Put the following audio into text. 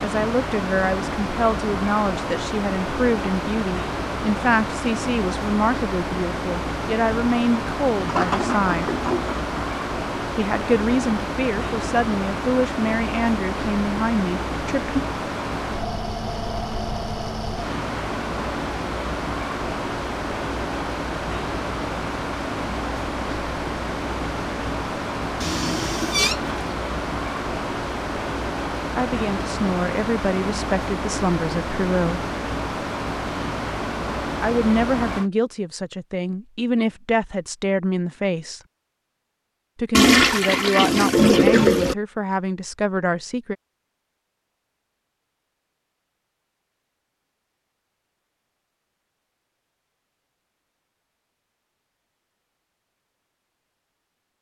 As I looked at her, I was compelled to acknowledge that she had improved in beauty. In fact, CC was remarkably beautiful, yet I remained cold by her side. He had good reason to fear, for suddenly a foolish Merry Andrew came behind me, tripping. I began to snore. Everybody respected the slumbers of Pierrot. I would never have been guilty of such a thing, even if death had stared me in the face. To convince you that you ought not to be angry with her for having discovered our secret,